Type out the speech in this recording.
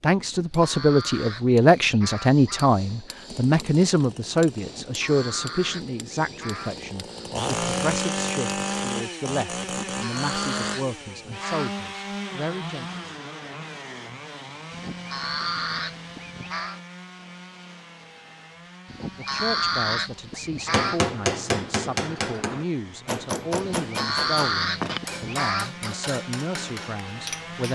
Thanks to the possibility of re-elections at any time, the mechanism of the Soviets assured a sufficiently exact reflection of the progressive shift towards the left in the masses of workers and soldiers, very gently. The church bells that had ceased a fortnight since suddenly caught the news until all England's bell ringing, the line in certain nursery grounds,